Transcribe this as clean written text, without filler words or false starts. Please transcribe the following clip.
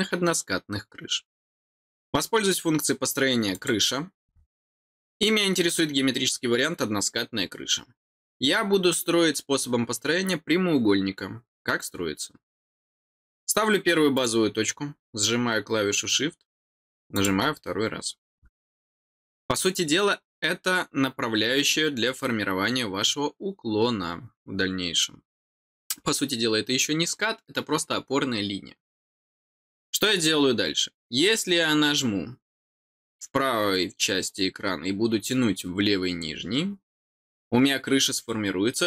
односкатных крыш. Воспользуюсь функцией построения крыша. И меня интересует геометрический вариант односкатная крыша. Я буду строить способом построения прямоугольника. Как строится? Ставлю первую базовую точку, сжимаю клавишу Shift, нажимаю второй раз. По сути дела, это направляющая для формирования вашего уклона в дальнейшем. По сути дела, это еще не скат, это просто опорная линия. Что я делаю дальше? Если я нажму в правой части экрана и буду тянуть в левый нижний, у меня крыша сформируется.